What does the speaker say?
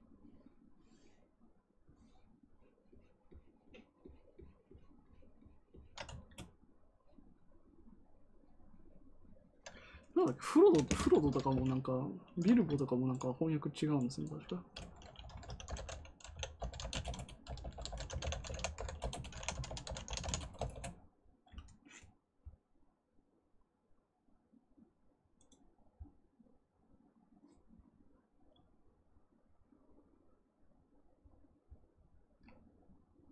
なんだっけ、フロドとかもなんか、ビルボとかもなんか翻訳違うんですね、確か。